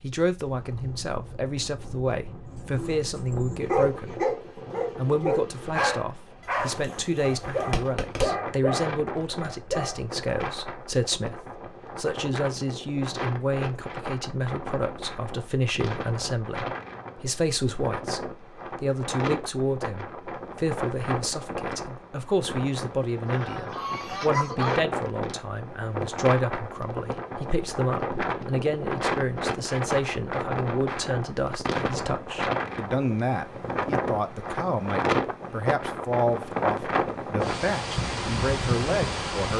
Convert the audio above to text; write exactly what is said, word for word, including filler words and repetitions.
He drove the wagon himself every step of the way, for fear something would get broken. And when we got to Flagstaff, he spent two days packing the relics. They resembled automatic testing scales, said Smith, such as, as is used in weighing complicated metal products after finishing and assembling. His face was white. The other two leaped toward him, fearful that he was suffocating. Of course we used the body of an Indian, one who'd been dead for a long time and was dried up and crumbly. He picked them up, and again experienced the sensation of having wood turn to dust at his touch. He'd done that. He thought the cow might perhaps fall off the thatch and break her leg or her